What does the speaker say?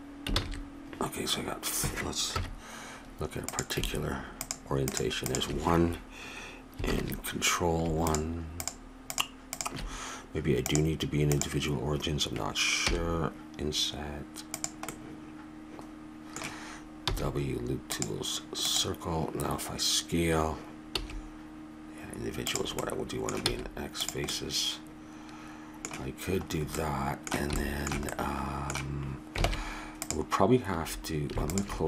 Okay, so let's look at a particular orientation. There's one in control 1. Maybe I do need to be in individual origins, I'm not sure. Inset W, loop tools, circle. Now if I scale, individual is what I would do when I'm being X faces. I could do that, and then I would probably have to, I'm going to close